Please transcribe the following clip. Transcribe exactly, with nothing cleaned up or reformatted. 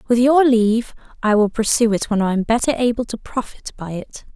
With your leave, I will pursue it when I am better able to profit by it.